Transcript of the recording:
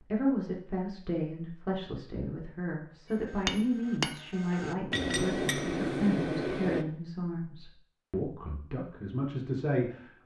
Never was it fast day and fleshless day with her, so that by any means she might lighten the burden her friend was carrying in his arms. Walk or duck, as much as to say,